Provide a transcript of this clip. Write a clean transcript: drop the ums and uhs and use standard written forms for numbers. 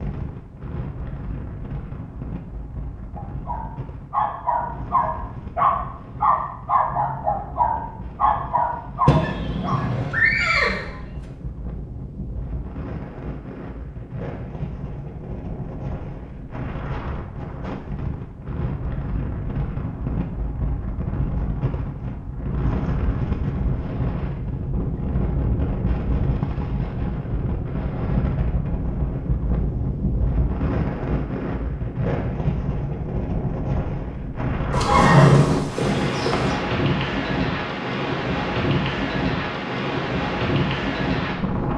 (no speech)